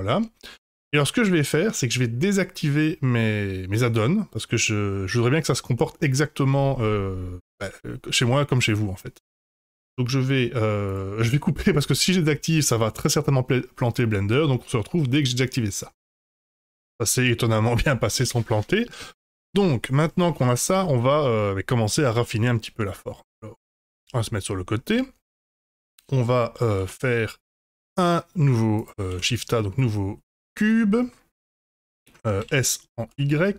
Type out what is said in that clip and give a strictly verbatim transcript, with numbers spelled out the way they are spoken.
Voilà. Et alors ce que je vais faire, c'est que je vais désactiver mes, mes add-ons, parce que je, je voudrais bien que ça se comporte exactement euh, bah, chez moi comme chez vous en fait. Donc je vais, euh, je vais couper, parce que si je désactive, ça va très certainement planter Blender, donc on se retrouve dès que j'ai désactivé ça. Ça s'est étonnamment bien passé sans planter. Donc maintenant qu'on a ça, on va euh, commencer à raffiner un petit peu la forme. Alors, on va se mettre sur le côté. On va euh, faire un nouveau euh, Shift A, donc nouveau cube, euh, S en Y,